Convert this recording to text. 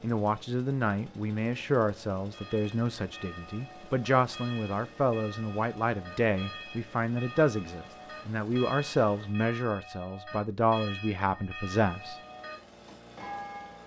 In the watches of the night we may assure ourselves that there is no such dignity, but jostling with our fellows in the white light of day, we find that it does exist, and that we ourselves measure ourselves by the dollars we happen to possess.